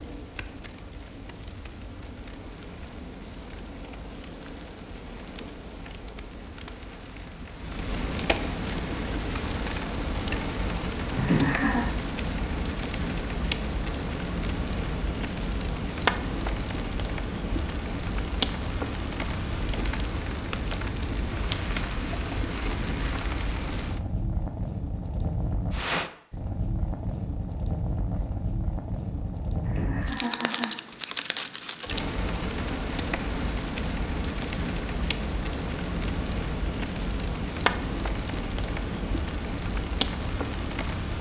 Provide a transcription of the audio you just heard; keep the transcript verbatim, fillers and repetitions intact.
(no speech)